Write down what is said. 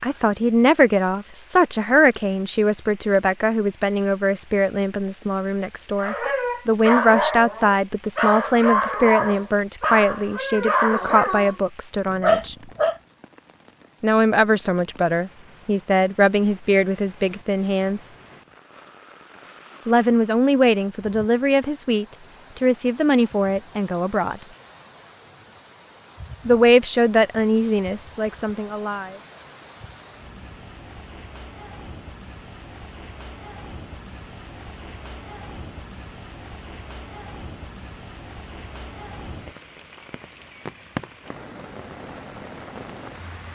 "I thought he'd never get off. Such a hurricane!" she whispered to Rebecca, who was bending over a spirit lamp in the small room next door. The wind rushed outside, but the small flame of the spirit lamp burnt quietly, shaded from the cot by a book stood on edge. "Now I'm ever so much better," he said, rubbing his beard with his big thin hands. Levin was only waiting for the delivery of his wheat, to receive the money for it, and go abroad. The waves showed that uneasiness like something alive.